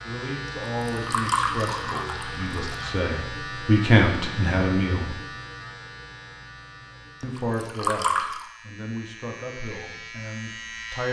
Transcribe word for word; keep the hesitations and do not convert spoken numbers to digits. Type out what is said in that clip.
Relieved all inexpressible, needless to say. We camped and had a meal. Too far to the left, and then we struck uphill and